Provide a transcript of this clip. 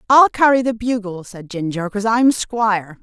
"I'll carry the bugle," said Ginger, "'cause I'm squire."